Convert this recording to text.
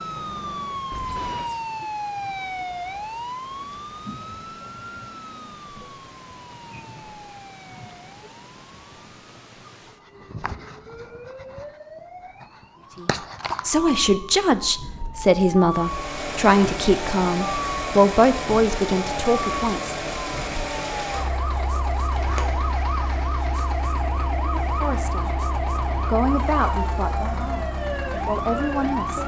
So I should judge, said his mother, trying to keep calm, while both boys began to talk at once. Forrester, going about with but one eye, while everyone else